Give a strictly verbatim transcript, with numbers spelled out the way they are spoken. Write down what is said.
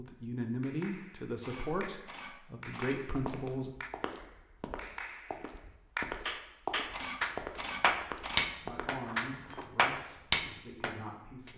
unanimity to the support of the great principles by arms, rights which they could not peacefully